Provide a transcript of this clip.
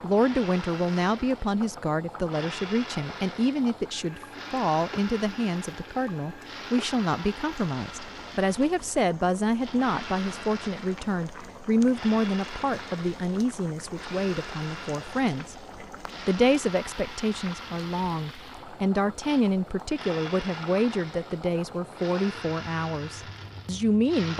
Lord de Winter will now be upon his guard if the letter should reach him, and even if it should fall into the hands of the cardinal, we shall not be compromised." But as we have said, Bazin had not, by his fortunate return, removed more than a part of the uneasiness which weighed upon the four friends. The days of expectations are long, and D'Artagnan in particular would have wagered that the days were 44 hours. "As you mean,